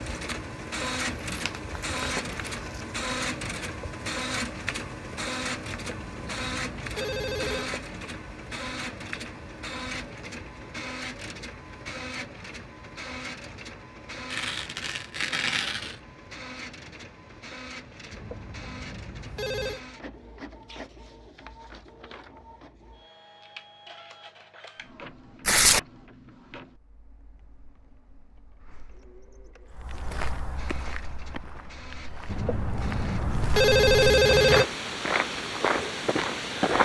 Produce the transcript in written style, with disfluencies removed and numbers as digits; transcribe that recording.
(no speech)